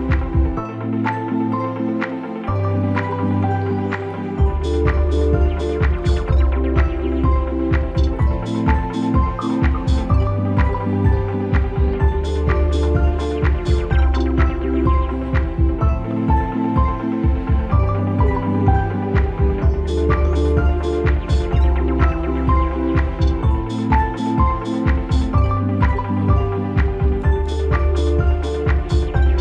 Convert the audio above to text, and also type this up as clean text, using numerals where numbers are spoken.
(no speech)